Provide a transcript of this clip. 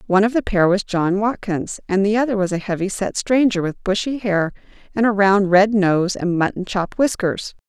One of the pair was John Watkins, and the other was a heavy-set stranger with bushy hair and a round red nose and mutton-chop whiskers.